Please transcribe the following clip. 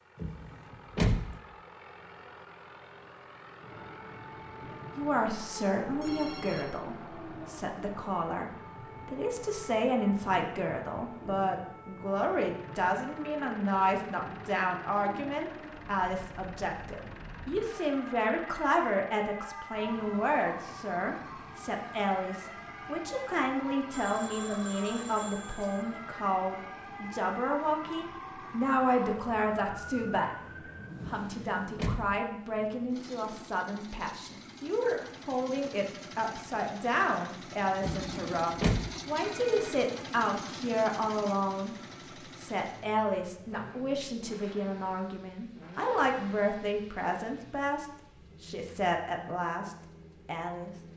"You are certainly a girdle," said the caller. "That is to say, an inside girdle. But glory doesn't mean a nice knock-down argument," Alice objected. "You seem very clever at explaining words, sir," said Alice. "Would you kindly tell me the meaning of the poem called Jabberwocky?" "Now I declare that's too bad!" Humpty Dumpty cried, breaking into a sudden passion. "You're holding it upside down," Alice interrupted. "Why do you sit out here all alone?" said Alice, not wishing to begin an argument. "I like birthday presents best," she said at last. "Alice,